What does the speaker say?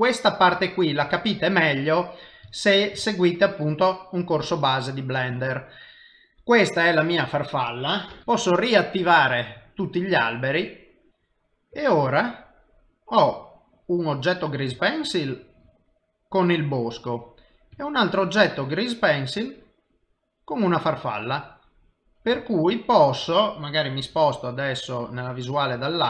questa parte qui la capite meglio se seguite appunto un corso base di Blender. Questa è la mia farfalla, posso riattivare tutti gli alberi e ora ho un oggetto Grease Pencil con il bosco e un altro oggetto Grease Pencil con una farfalla, per cui posso, magari mi sposto adesso nella visuale dall'alto,